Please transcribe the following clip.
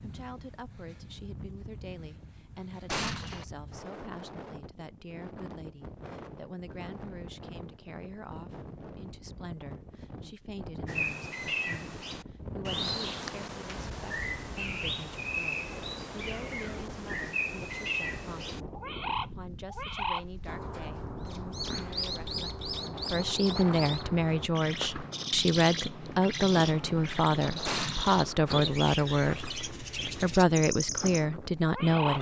From childhood upwards she had been with her daily, and had attached herself so passionately to that dear good lady, that when the grand barouche came to carry her off into splendour, she fainted in the arms of poor Clement, who was indeed scarcely less affected than the good natured girl. For though Emilia's mother, in the churchyard talking, upon just such a rainy dark day, when Amelia recollected when first she had been there to marry George, she read out the letter to her father, paused over the latter word. Her brother, it was clear, did not know what